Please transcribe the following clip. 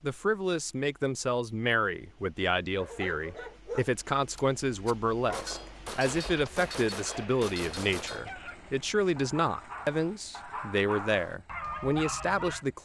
The frivolous make themselves merry with the ideal theory, if its consequences were burlesque, as if it affected the stability of nature. It surely does not. Heavens, they were there. When he established the